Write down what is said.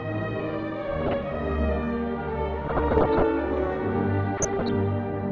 (no speech)